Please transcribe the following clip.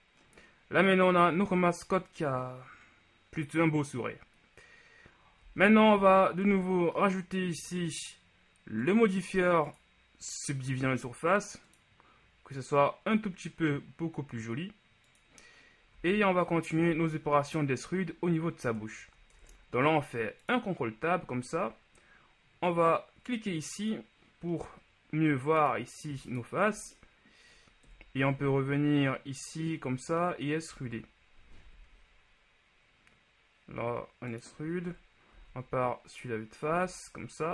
Là maintenant on a notre mascotte qui a plutôt un beau sourire. Maintenant on va de nouveau rajouter ici le modifieur subdivisant les surfaces, que ce soit un tout petit peu beaucoup plus joli. Et on va continuer nos opérations d'extrude au niveau de sa bouche. Donc là on fait un CTRL Tab comme ça. On va cliquer ici pour mieux voir ici nos faces. Et on peut revenir ici comme ça et extruder. Là on extrude. On part sur la vue de face comme ça.